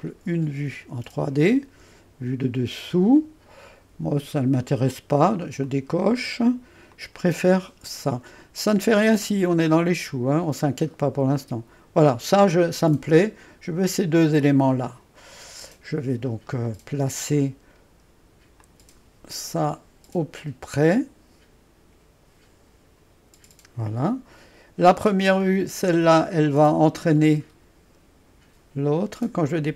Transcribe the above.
une vue en 3D, vue de dessous. Moi, ça ne m'intéresse pas, je décoche. Je préfère ça. Ça ne fait rien si on est dans les choux, hein, on ne s'inquiète pas pour l'instant. Voilà, ça me plaît. Je veux ces deux éléments-là. Je vais donc placer ça au plus près. Voilà. La première vue, celle-là, elle va entraîner l'autre. Quand je